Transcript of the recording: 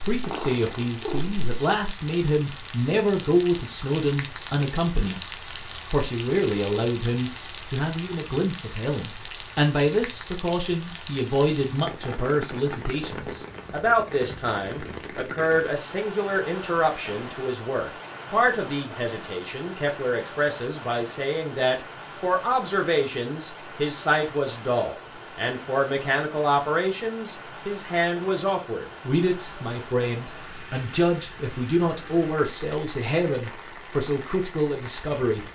Frequency of these scenes at last made him never go to Snowdon unaccompanied, for she rarely allowed him to have even a glimpse of Helen, and by this precaution he avoided much of her solicitations. About this time occurred a singular interruption to his work. Part of the hesitation Kepler expresses by saying that for observations his sight was dull, and for mechanical operations his hand was awkward. Read it, my friend, and judge if we do not owe ourselves to Heaven for so critical a discovery.